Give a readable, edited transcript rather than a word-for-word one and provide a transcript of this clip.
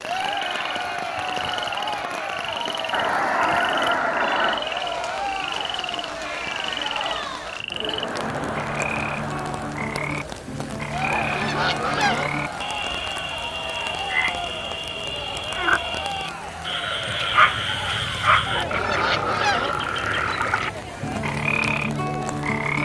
(no speech)